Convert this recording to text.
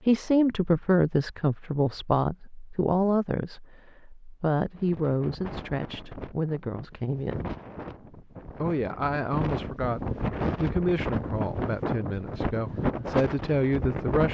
He seemed to prefer this comfortable spot to all others, but he rose and stretched when the girls came in. Oh yeah, I almost forgot. The commissioner called about 10 minutes ago and said to tell you that the Russian